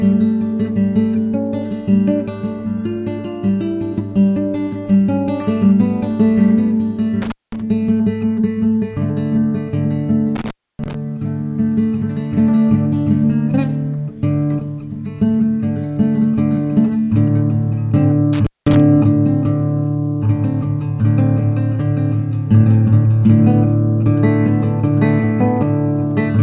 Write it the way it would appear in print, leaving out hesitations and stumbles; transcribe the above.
(no speech)